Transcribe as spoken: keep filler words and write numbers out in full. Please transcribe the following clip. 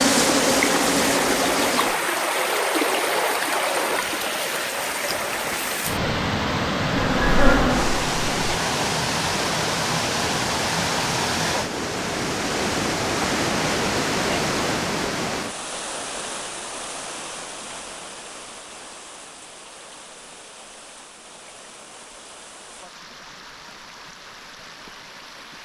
(no speech)